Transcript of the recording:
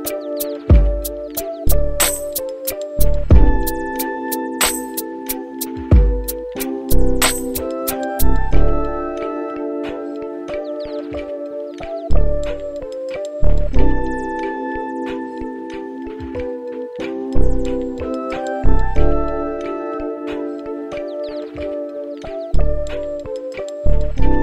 (no speech)